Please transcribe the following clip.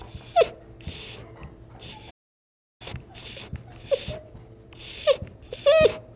(no speech)